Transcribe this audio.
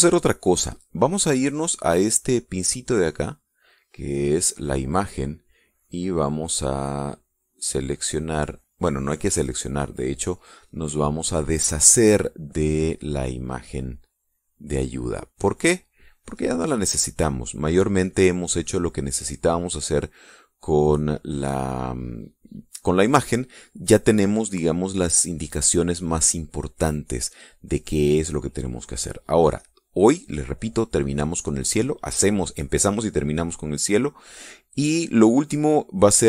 hacer otra cosa. Vamos a irnos a este pincito de acá, que es la imagen, y vamos a seleccionar, bueno, no hay que seleccionar, de hecho nos vamos a deshacer de la imagen de ayuda. ¿Por qué? Porque ya no la necesitamos. Mayormente hemos hecho lo que necesitábamos hacer con la imagen. Ya tenemos, digamos, las indicaciones más importantes de qué es lo que tenemos que hacer. Ahora, hoy, les repito, terminamos con el cielo, empezamos y terminamos con el cielo, y lo último va a ser